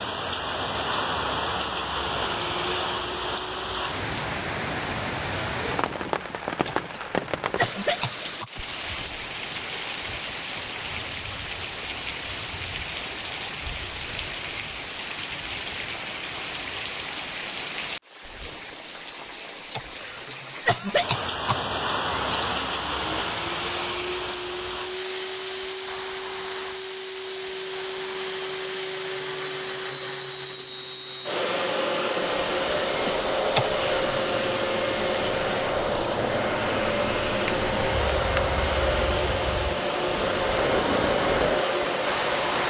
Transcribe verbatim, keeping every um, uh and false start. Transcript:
(no speech)